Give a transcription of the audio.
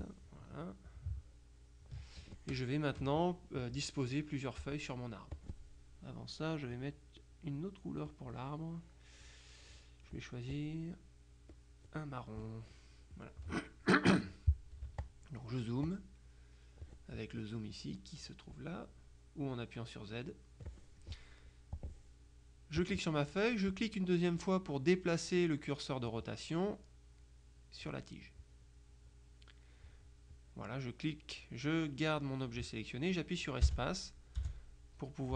Voilà. Et je vais maintenant disposer plusieurs feuilles sur mon arbre. Avant ça, je vais mettre une autre couleur pour l'arbre. Je vais choisir un marron. Voilà. Donc je zoome avec le zoom ici qui se trouve là, ou en appuyant sur Z. Je clique sur ma feuille, je clique une deuxième fois pour déplacer le curseur de rotation sur la tige. Voilà, je clique, je garde mon objet sélectionné, j'appuie sur espace pour pouvoir